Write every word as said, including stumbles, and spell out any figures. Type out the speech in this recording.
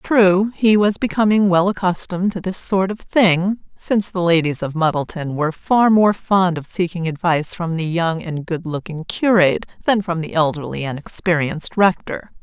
True, he was becoming well accustomed to this sort of thing, since the ladies of Muddleton were far more fond of seeking advice from the young and good-looking curate than from the elderly and experienced rector.